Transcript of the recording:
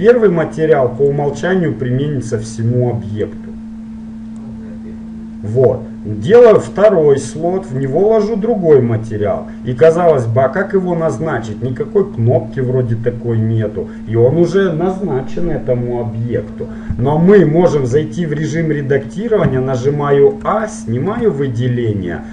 Первый материал по умолчанию применится всему объекту. Вот. Делаю второй слот, в него ложу другой материал. И казалось бы, а как его назначить? Никакой кнопки вроде такой нету. И он уже назначен этому объекту. Но мы можем зайти в режим редактирования, нажимаю А, снимаю выделение.